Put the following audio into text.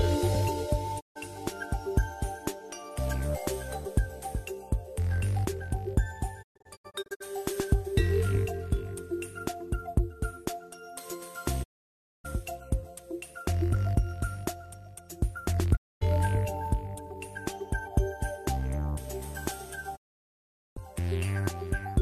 (no speech)